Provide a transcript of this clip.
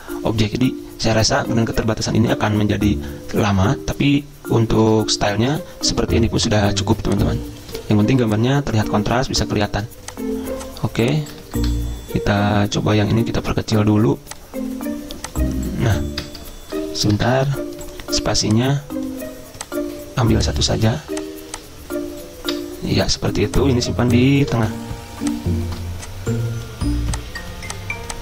objek. Jadi saya rasa dengan keterbatasan ini akan menjadi lama, tapi untuk stylenya seperti ini pun sudah cukup teman-teman. Yang penting gambarnya terlihat kontras, bisa kelihatan. Oke, kita coba yang ini kita perkecil dulu. Nah, sebentar, spasinya ambil satu saja. Ya, seperti itu. Ini simpan di tengah.